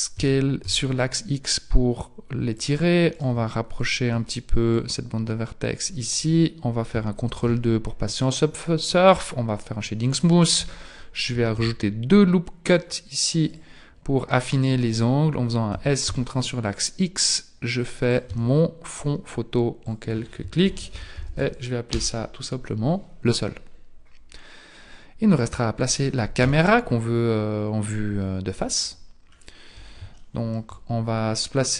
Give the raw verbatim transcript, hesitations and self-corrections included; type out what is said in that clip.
scale sur l'axe X pour les tirer. On va rapprocher un petit peu cette bande de vertex ici. On va faire un contrôle deux pour passer en subsurf. On va faire un shading smooth. Je vais rajouter deux loop cuts ici pour affiner les angles. En faisant un S contraint sur l'axe X, je fais mon fond photo en quelques clics. Et je vais appeler ça tout simplement le sol. Il nous restera à placer la caméra qu'on veut euh, en vue euh, de face. Donc on va se placer